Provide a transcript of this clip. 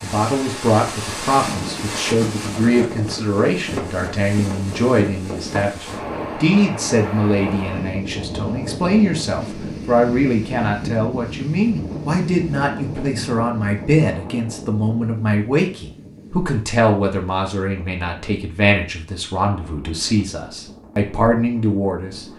The bottle was brought with the profits, which showed the degree of consideration D'Artagnan enjoyed in the establishment. "Indeed," said Milady in an anxious tone, "explain yourself, for I really cannot tell what you mean. Why did not you place her on my bed against the moment of my waking? Who can tell whether Mazarin may not take advantage of this rendezvous to seize us? By pardoning De Wardes,